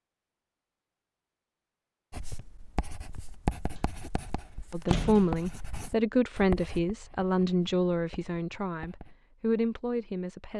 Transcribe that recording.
Than formerly, that a good friend of his, a London jeweller of his own tribe, who had employed him as a peddler,